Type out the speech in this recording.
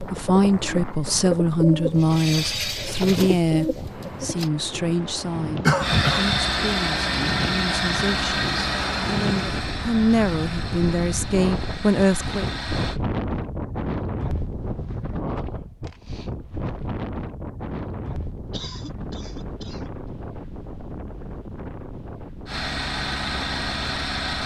A fine trip of several hundred miles through the air, seeing strange sights and experiencing new sensations, remember how narrow had been their escape when earthquake.